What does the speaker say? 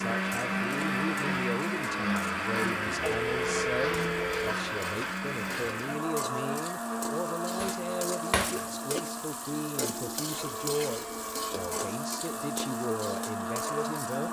Profuse of joy, or face it did she wore in vessels in birth